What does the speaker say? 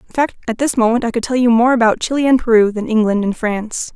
In fact, at this moment I could tell you more about Chile and Peru than England and France.